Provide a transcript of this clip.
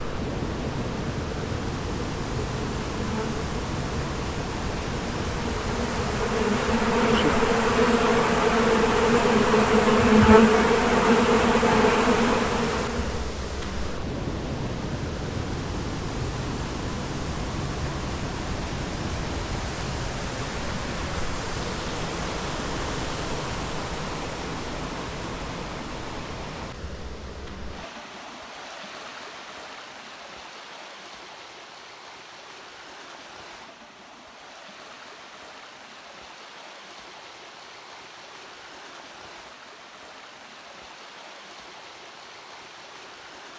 (no speech)